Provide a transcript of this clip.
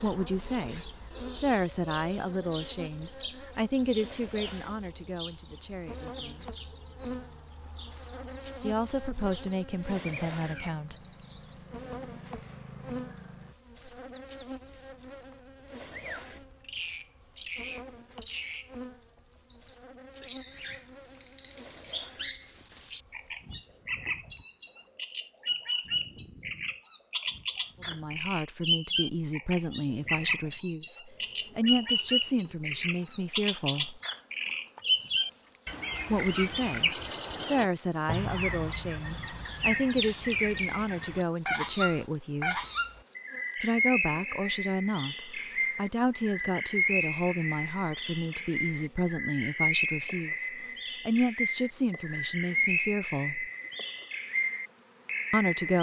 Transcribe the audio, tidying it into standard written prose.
What would you say?" "Sir," said I, a little ashamed, "I think it is too great an honour to go into the chariot with me." He also proposed to make him presents on that account. In my heart for me to be easy presently if I should refuse, and yet this gypsy information makes me fearful. "What would you say?" "Sir," said I, a little ashamed, "I think it is too great an honour to go into the chariot with you." Should I go back, or should I not? I doubt he has got too great a hold in my heart for me to be easy presently if I should refuse, and yet this gypsy information makes me fearful. Honour to go